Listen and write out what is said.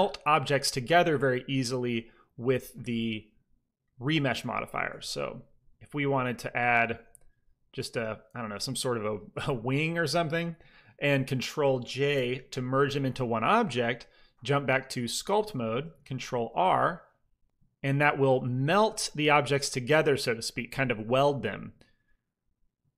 melt objects together very easily with the remesh modifier. So if we wanted to add just I don't know, some sort of a wing or something, and Control J to merge them into one object, jump back to sculpt mode, Control R, and that will melt the objects together, so to speak, kind of weld them.